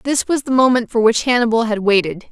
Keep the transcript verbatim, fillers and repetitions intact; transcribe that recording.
This was the moment for which Hannibal had waited.